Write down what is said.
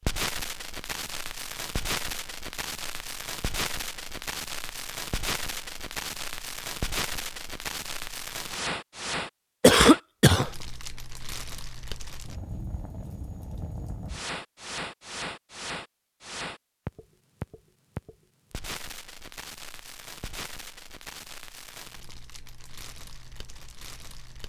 (no speech)